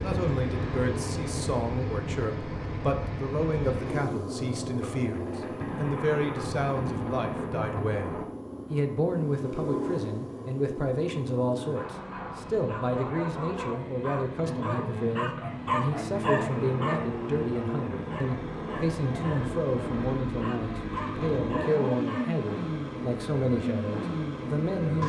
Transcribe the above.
Not only did the birds cease song or chirp, but the lowing of the cattle ceased in the fields, and the varied sounds of life died away. He had borne with the public prison, and with privations of all sorts. Still, by degrees nature, or rather custom, had prevailed, and he suffered from being naked, dirty, and hungry, and pacing to and fro from morning till night, pale, careworn, and haggard, like so many shadows. The men whom